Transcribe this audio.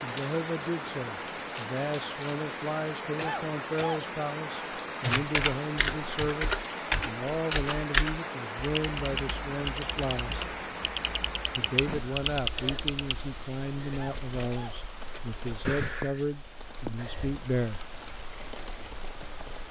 Jehovah did so. A vast swarm of flies came upon Pharaoh's palace and into the homes of his servants, and all the land of Egypt was ruined by the swarms of flies. But David went up, weeping as he climbed the Mount of Olives, with his head covered and his feet bare.